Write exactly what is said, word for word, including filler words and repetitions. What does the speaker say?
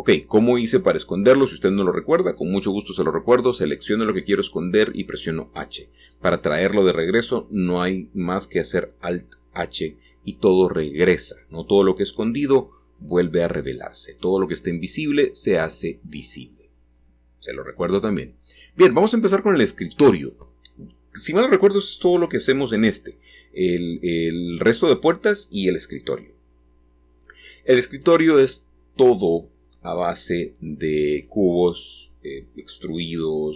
Ok, ¿cómo hice para esconderlo? Si usted no lo recuerda, con mucho gusto se lo recuerdo. Selecciono lo que quiero esconder y presiono H. Para traerlo de regreso no hay más que hacer Alt H y todo regresa. No todo lo que es escondido vuelve a revelarse. Todo lo que está invisible se hace visible. Se lo recuerdo también. Bien, vamos a empezar con el escritorio. Si mal no recuerdo, eso es todo lo que hacemos en este. El, el resto de puertas y el escritorio. El escritorio es todo a base de cubos eh, extruidos,